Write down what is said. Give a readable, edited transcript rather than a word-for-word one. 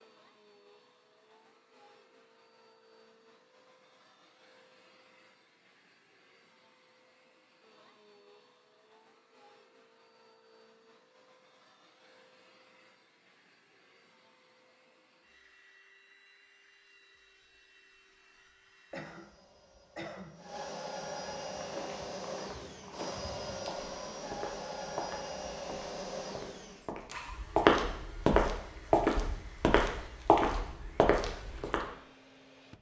(no speech)